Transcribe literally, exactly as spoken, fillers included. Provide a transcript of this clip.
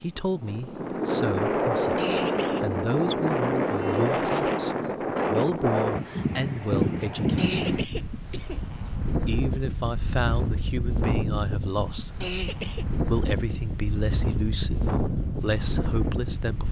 He told me so himself, and those were one of your class, well-born and well-educated. Even if I found the human being I have lost, will everything be less elusive, less hopeless than before?